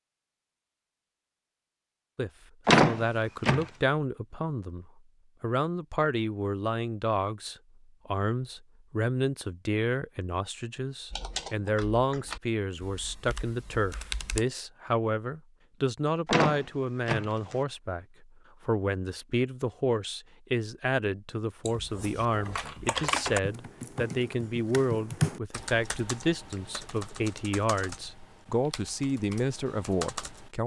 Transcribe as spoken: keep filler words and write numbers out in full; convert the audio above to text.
cliff, so that I could look down upon them. Around the party were lying dogs, arms, remnants of deer and ostriches, and their long spears were stuck in the turf. This, however, does not apply to a man on horseback, for when the speed of the horse is added to the force of the arm, it is said that they can be whirled with effect to the distance of eighty yards. Go to see the Minister of War.